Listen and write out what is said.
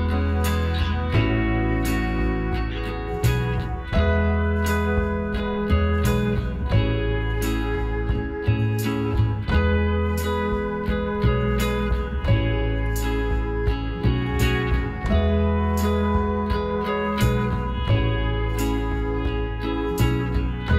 (no speech)